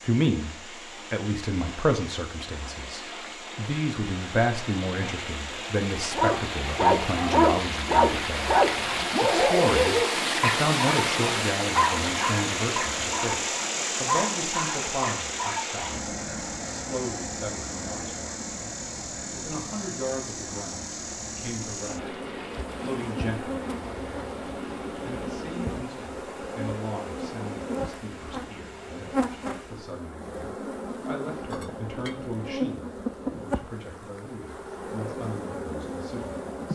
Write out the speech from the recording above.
To me, at least in my present circumstances, these would be vastly more interesting than this spectacle of role-playing geology everything. Exploring, I found another short gallery of the transversal to the fish. Above the central plaza, I stopped, slowly severing the monster. Within 100 yards of the ground, came the rest, floating gently. And at the same instant, an alarm sounded in the speaker's ear. Suddenly, I left her and turned to a machine which projected a lead and was unable to the suit.